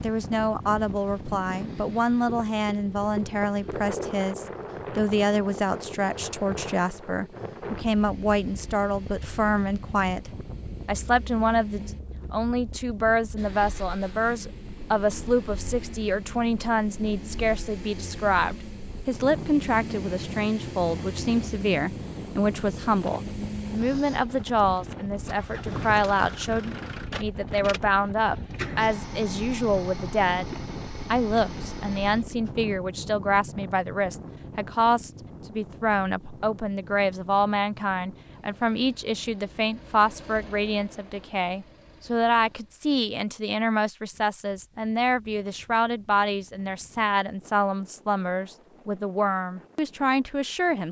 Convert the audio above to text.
There was no audible reply, but one little hand involuntarily pressed his, though the other was outstretched towards Jasper, who came up white and startled, but firm and quiet. "I slept in one of the only 2 berths in the vessel, and the berths of a sloop of 60 or 20 tons need scarcely be described." His lip contracted with a strange fold, which seemed severe, and which was humble. The movement of the jaws, in this effort to cry aloud, showed me that they were bound up, as is usual with the dead. I looked, and the unseen figure which still grasped me by the wrist had caused to be thrown open the graves of all mankind, and from each issued the faint phosphoric radiance of decay, so that I could see into the innermost recesses, and there view the shrouded bodies in their sad and solemn slumbers with the worm. He was trying to assure himself